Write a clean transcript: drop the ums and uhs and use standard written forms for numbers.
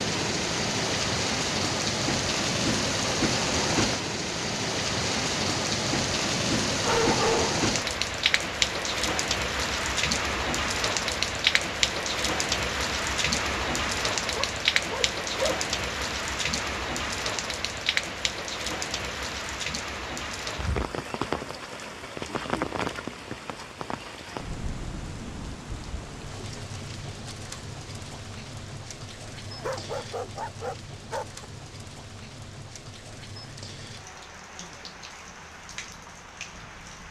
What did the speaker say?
(no speech)